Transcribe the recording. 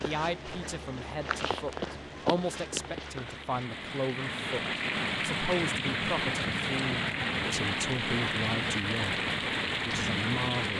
He eyed Peter from head to foot, almost expecting to find the cloven foot, supposed to be proper to the fiend, but in twinkling right to York, which is a marvel